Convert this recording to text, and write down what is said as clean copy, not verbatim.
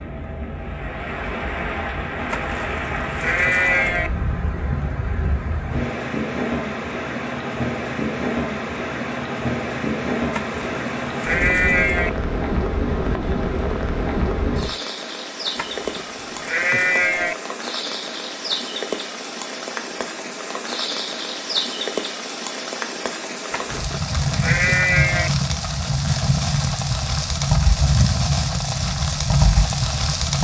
(no speech)